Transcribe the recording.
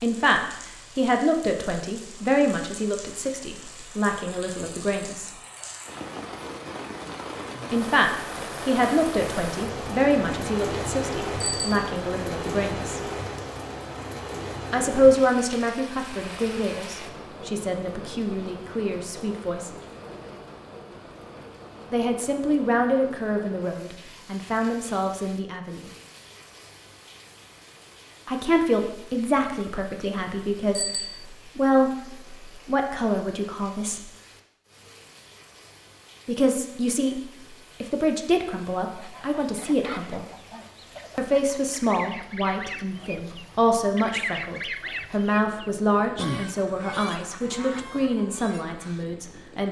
In fact, he had looked at 20 very much as he looked at 60, lacking a little of the greyness. In fact, he had looked at 20 very much as he looked at 60, lacking a little of the greyness. "I suppose you are Mr. Matthew Cuthbert of Green Gables," she said in a peculiarly clear, sweet voice. They had simply rounded a curve in the road and found themselves in the avenue. "I can't feel exactly perfectly happy because, well, what color would you call this? Because, you see, if the bridge did crumple up, I want to see it crumple." Her face was small, white and thin, also much freckled. Her mouth was large, and so were her eyes, which looked green in some lights and moods, and